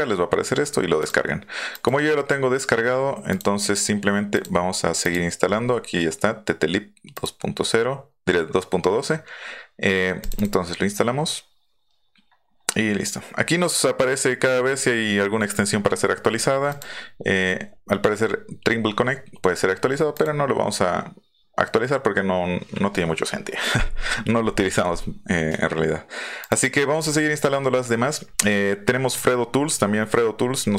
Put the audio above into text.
les va a aparecer esto y lo descargan. Como yo ya lo tengo descargado, entonces simplemente vamos a seguir instalando. Aquí ya está TTLib 2.0, diré 2.12. Entonces lo instalamos y listo. Aquí nos aparece cada vez si hay alguna extensión para ser actualizada. Al parecer Trimble Connect puede ser actualizado, pero no lo vamos a actualizar porque no tiene mucho sentido. No lo utilizamos en realidad. Así que vamos a seguir instalando las demás. Tenemos Fredo Tools. También Fredo Tools